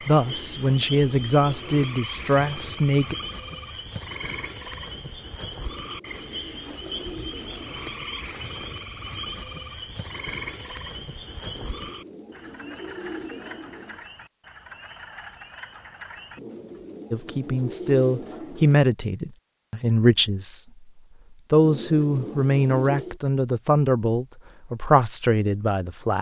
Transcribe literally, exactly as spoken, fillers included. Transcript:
Thus, when she is exhausted, distressed, naked, of keeping still, he meditated in riches. Those who remain erect under the thunderbolt are prostrated by the flash.